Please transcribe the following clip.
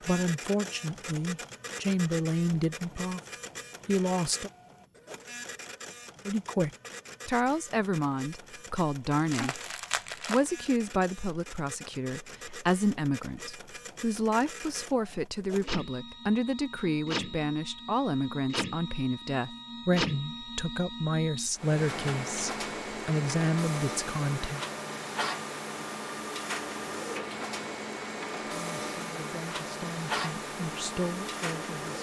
But unfortunately, Chamberlain didn't profit. He lost pretty quick. Charles Evrémonde, called Darnay, was accused by the public prosecutor as an emigrant, whose life was forfeit to the Republic under the decree which banished all emigrants on pain of death. Renton took up Meyer's letter case and examined its content. Which stole over his